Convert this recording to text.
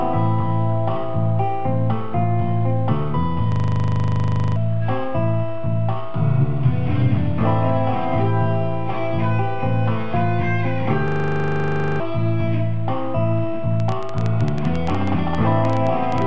(no speech)